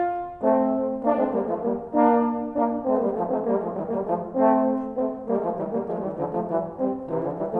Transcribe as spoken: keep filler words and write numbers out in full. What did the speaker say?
(no speech)